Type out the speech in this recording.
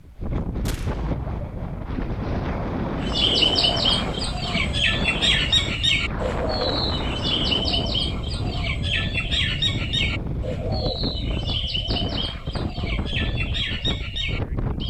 (no speech)